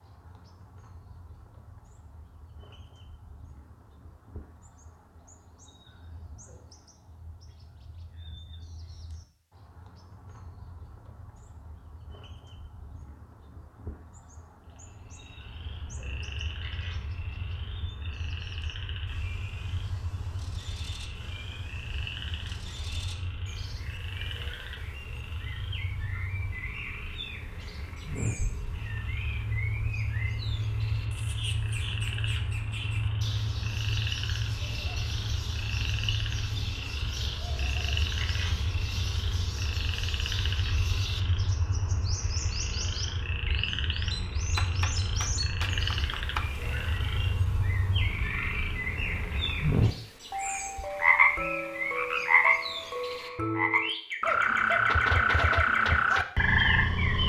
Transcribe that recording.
(no speech)